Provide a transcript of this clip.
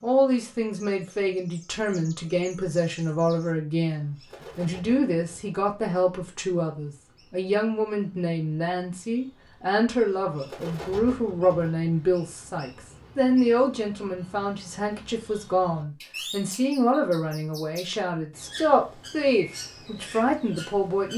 All these things made Fagin determined to gain possession of Oliver again, and to do this he got the help of 2 others, a young woman named Nancy and her lover, a brutal robber named Bill Sykes. Then the old gentleman found his handkerchief was gone, and seeing Oliver running away, shouted, "Stop, thief!" which frightened the poor boy